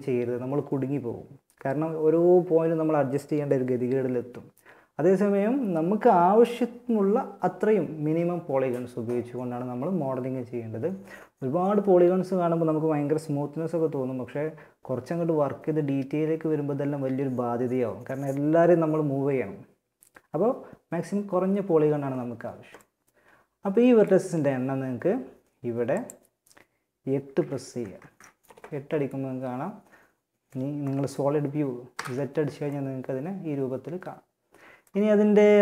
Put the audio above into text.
ചെയ്യരുത്, നമ്മൾ കുടുങ്ങിപ്പോകും. കാരണം ഓരോ പോയിൻറ്റും നമ്മൾ അഡ്ജസ്റ്റ് ചെയ്യേണ്ട ഒരു ഗതികേടിലെത്തും. അതേസമയം നമുക്ക് ആവശ്യമുള്ള അത്രയും മിനിമം പോളിഗൺസ് ഉപയോഗിച്ചുകൊണ്ടാണ് നമ്മൾ മോഡലിംഗ് ചെയ്യേണ്ടത്. ഒരുപാട് പോളിഗൺസ് കാണുമ്പോൾ നമുക്ക് ഭയങ്കര സ്മൂത്ത്നെസ് ഒക്കെ തോന്നും. പക്ഷേ കുറച്ചങ്ങോട്ട് വർക്ക് ചെയ്ത് ഡീറ്റെയിലേക്ക് വരുമ്പോൾ ഇതെല്ലാം വലിയൊരു ബാധ്യതയാവും. കാരണം എല്ലാവരെയും നമ്മൾ മൂവ് ചെയ്യണം. അപ്പോൾ മാക്സിമം കുറഞ്ഞ പോളിഗണാണ് നമുക്ക് ആവശ്യം. അപ്പോൾ ഈ വെർട്ടക്സിൻ്റെ എണ്ണം നിങ്ങൾക്ക് ഇവിടെ 8 പ്രസ് ചെയ്യാം. 8 അടിക്കുമ്പോൾ നിങ്ങൾക്ക് കാണാം. ഇനി നിങ്ങൾ സോളിഡ് വ്യൂ Z അടിച്ചു കഴിഞ്ഞാൽ നിങ്ങൾക്കതിനെ ഈ രൂപത്തിൽ കാണാം. ഇനി അതിൻ്റെ